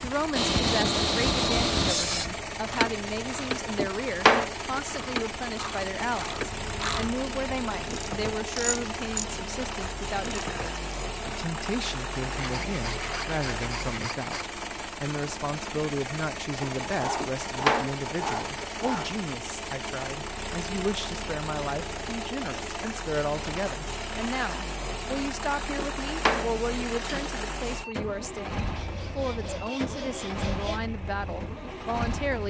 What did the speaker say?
The Romans possessed a great advantage over him of having magazines in their rear, constantly replenished by their allies, and move where they might, they were sure of obtaining subsistence without difficulty. Temptation came from within rather than from without, and the responsibility of not choosing the best rested with the individual. "Oh, genius," I cried, "as you wish to spare my life, be generous and spare it altogether." "And now, will you stop here with me, or will you return to the place where you are staying, full of its own citizens and blind battle, voluntarily